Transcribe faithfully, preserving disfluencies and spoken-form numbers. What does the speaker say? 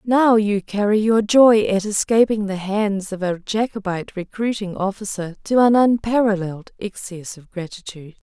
Now you carry your joy at escaping the hands of a Jacobite recruiting officer to an unparalleled excess of gratitude.